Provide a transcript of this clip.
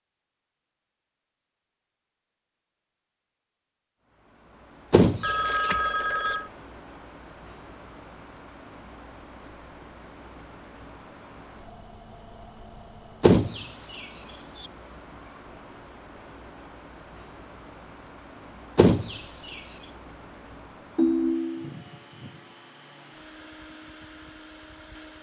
(no speech)